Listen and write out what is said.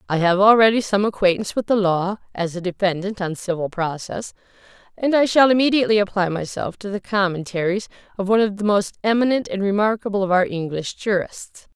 I have already some acquaintance with the law as a defendant on civil process, and I shall immediately apply myself to the commentaries of one of the most eminent and remarkable of our English jurists.